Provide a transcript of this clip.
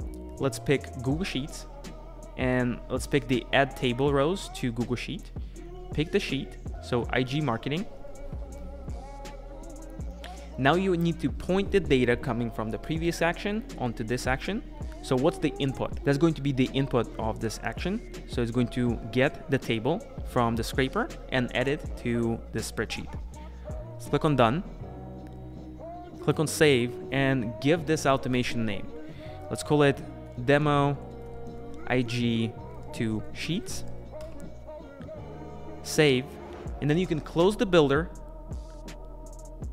let's pick Google Sheets, and let's pick the add table rows to Google Sheet. Pick the sheet, so IG marketing. Now you need to point the data coming from the previous action onto this action. So what's the input? That's going to be the input of this action. So it's going to get the table from the scraper and add it to the spreadsheet. Let's click on done. Click on save and give this automation name. Let's call it demo IG to sheets. Save, and then you can close the builder